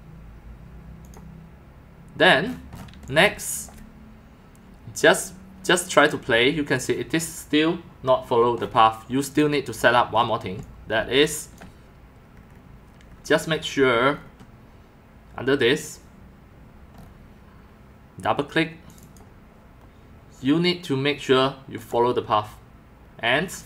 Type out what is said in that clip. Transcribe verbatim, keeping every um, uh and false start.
Then next, just just try to play. You can see it is still not follow the path. You still need to set up one more thing. That is, just make sure under this, double click. You need to make sure you follow the path. And